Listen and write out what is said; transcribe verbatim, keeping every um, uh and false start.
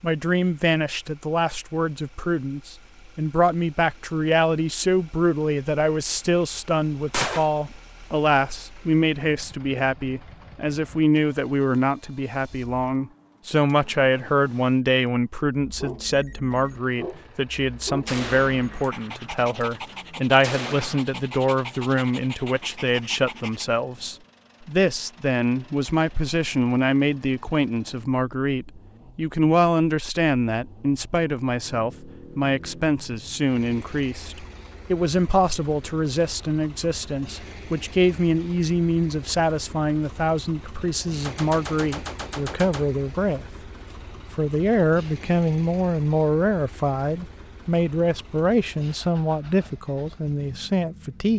My dream vanished at the last words of Prudence, and brought me back to reality so brutally that I was still stunned with the fall. Alas, we made haste to be happy, as if we knew that we were not to be happy long. So much I had heard one day when Prudence had said to Marguerite that she had something very important to tell her, and I had listened at the door of the room into which they had shut themselves. This, then, was my position when I made the acquaintance of Marguerite. You can well understand that, in spite of myself, my expenses soon increased. It was impossible to resist an existence which gave me an easy means of satisfying the thousand caprices of Marguerite. Recover their breath, for the air, becoming more and more rarefied, made respiration somewhat difficult and the ascent fatiguing.